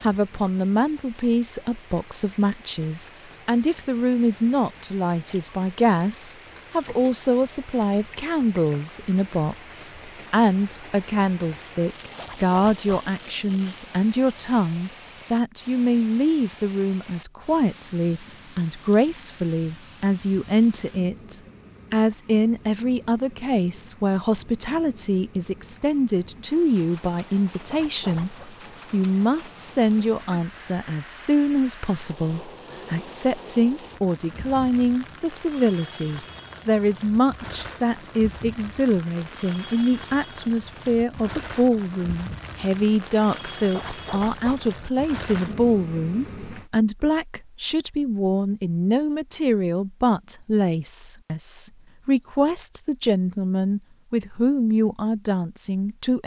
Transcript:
Have upon the mantelpiece a box of matches, and if the room is not lighted by gas, have also a supply of candles in a box, and a candlestick. Guard your actions and your tongue, that you may leave the room as quietly and gracefully as you enter it. As in every other case where hospitality is extended to you by invitation, you must send your answer as soon as possible, accepting or declining the civility. There is much that is exhilarating in the atmosphere of a ballroom. Heavy dark silks are out of place in a ballroom, and black should be worn in no material but lace. Request the gentleman with whom you are dancing to